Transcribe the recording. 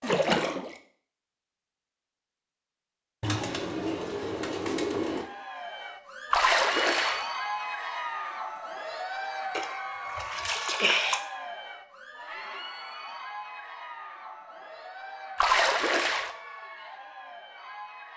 (no speech)